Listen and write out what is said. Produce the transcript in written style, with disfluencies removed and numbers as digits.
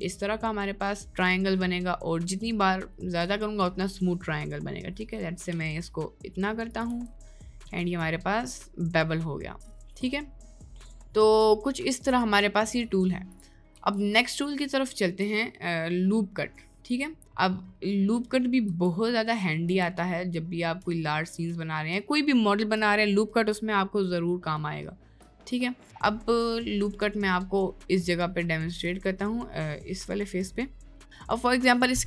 इस तरह का हमारे पास ट्रायंगल बनेगा और जितनी बार ज़्यादा करूँगा उतना स्मूथ ट्रायंगल बनेगा। ठीक है, लेट्स से मैं इसको इतना करता हूँ एंड ये हमारे पास बेबल हो गया। ठीक है, तो कुछ इस तरह हमारे पास ये टूल है। अब नेक्स्ट टूल की तरफ चलते हैं, लूप कट। ठीक है, अब लूप कट भी बहुत ज़्यादा हैंडी आता है जब भी आप कोई लार्ज सीन्स बना रहे हैं, कोई भी मॉडल बना रहे हैं, लूप कट उसमें आपको ज़रूर काम आएगा। ठीक है, अब लूप कट मैं आपको इस जगह पे डेमोन्स्ट्रेट करता हूँ, इस वाले फेस पे। अब फॉर एग्जांपल इस